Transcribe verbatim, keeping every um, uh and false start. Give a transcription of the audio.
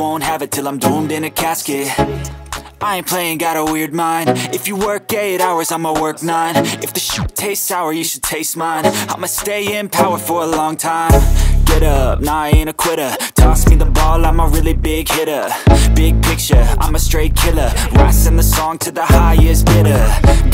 Won't have it till I'm doomed in a casket. I ain't playing, got a weird mind. If you work eight hours, I'ma work nine. If the shit tastes sour, you should taste mine. I'ma stay in power for a long time. Get up, nah, I ain't a quitter. Toss me the ball, I'm a really big hitter. Big picture, I'm a straight killer. Rising the song to the highest bidder.